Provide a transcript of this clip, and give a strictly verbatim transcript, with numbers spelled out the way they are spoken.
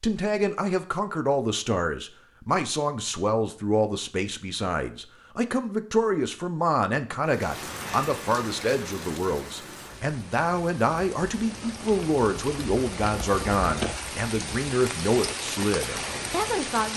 Tintaggon, I have conquered all the stars. My song swells through all the space besides. I come victorious from Mon and Kanagat on the farthest edge of the worlds. And thou and I are to be equal lords when the old gods are gone, and the green earth knoweth Slid. Never thought